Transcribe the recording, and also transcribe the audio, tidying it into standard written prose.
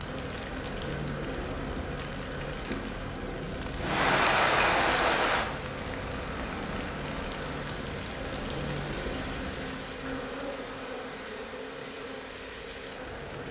(no speech)